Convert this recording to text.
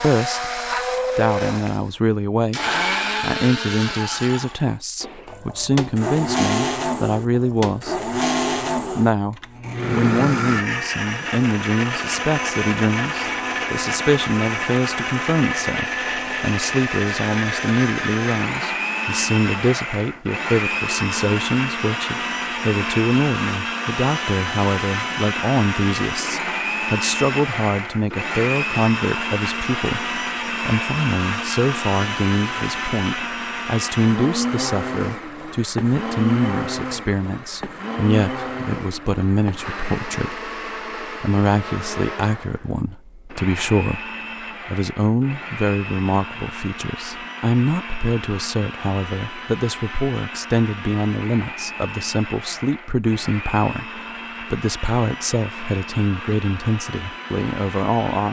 First, doubting that I was really awake, I entered into a series of tests, which soon convinced me that I really was. Now, when one dreams, and in the dream suspects that he dreams, the suspicion never fails to confirm itself, and the sleeper is almost immediately aroused. He seemed to dissipate the equivocal sensations which had hitherto annoyed me. The doctor, however, like all enthusiasts, had struggled hard to make a thorough convert of his pupil, and finally so far gained his point as to induce the sufferer to submit to numerous experiments. And yet it was but a miniature portrait, a miraculously accurate one, to be sure, of his own very remarkable features. I am not prepared to assert, however, that this rapport extended beyond the limits of the simple sleep-producing power, but this power itself had attained great intensity over all odds.